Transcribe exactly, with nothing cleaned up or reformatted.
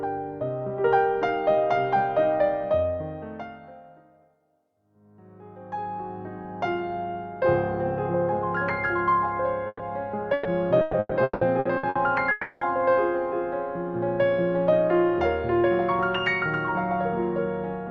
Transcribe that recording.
(no speech)